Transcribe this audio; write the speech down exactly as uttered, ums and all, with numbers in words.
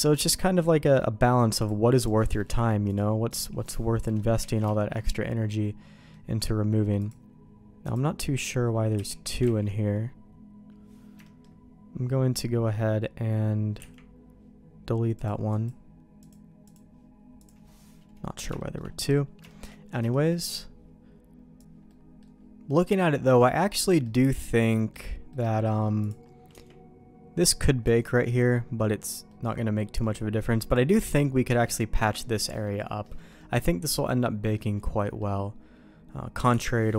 So it's just kind of like a, a balance of what is worth your time, you know, what's what's worth investing all that extra energy into removing. Now I'm not too sure why there's two in here. I'm going to go ahead and delete that one. Not sure why there were two. Anyways, looking at it though, I actually do think that um, this could bake right here, but it's not going to make too much of a difference. But I do think we could actually patch this area up. I think this will end up baking quite well, uh, contrary to